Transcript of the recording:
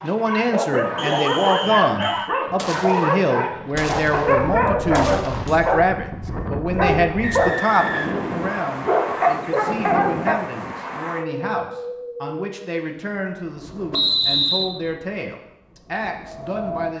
No one answered, and they walked on, up a green hill, where there were multitudes of black rabbits. But when they had reached the top and looked around, they could see no inhabitants, nor any house, on which they returned to the sloop and told their tale. Acts done by the